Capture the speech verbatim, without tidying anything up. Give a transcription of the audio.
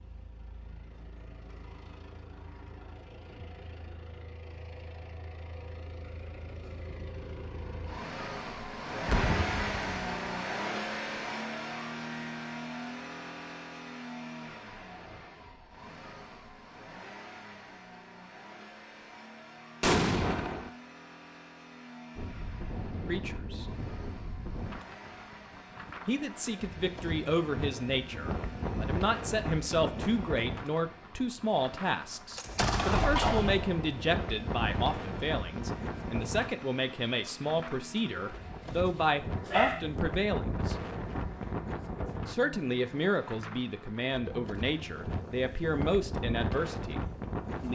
Creatures. He that seeketh victory over his nature, let him not set himself too great nor too small tasks. For the first will make him dejected by often failings, and the second will make him a small proceeder, though by often prevailings. Certainly if miracles be the command over nature, they appear most in adversity.